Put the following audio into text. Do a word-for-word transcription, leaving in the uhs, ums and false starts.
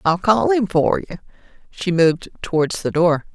I'll call him for you." She moved towards the door.